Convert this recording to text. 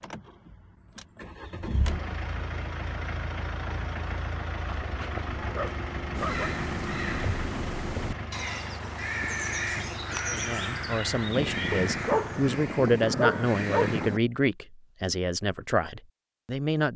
Or some relation of his, who was recorded as not knowing whether he could read Greek, as he has never tried. They may not